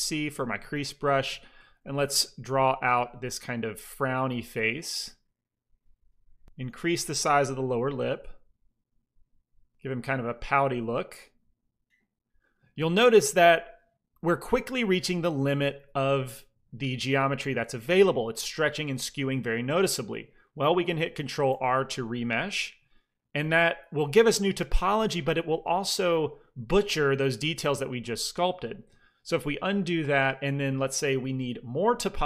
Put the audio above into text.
C for my crease brush, and let's draw out this kind of frowny face. Increase the size of the lower lip. Give him kind of a pouty look. You'll notice that we're quickly reaching the limit of the geometry that's available. It's stretching and skewing very noticeably. Well, we can hit Control R to remesh, and that will give us new topology, but it will also butcher those details that we just sculpted. So if we undo that, and then let's say we need more topology,